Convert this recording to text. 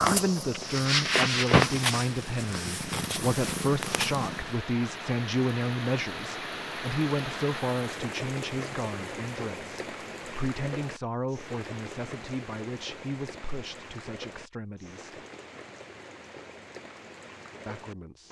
Even the stern, unrelenting mind of Henry was at first shocked with these sanguinary measures, and he went so far as to change his garb and dress, pretending sorrow for the necessity by which he was pushed to such extremities. Sacraments.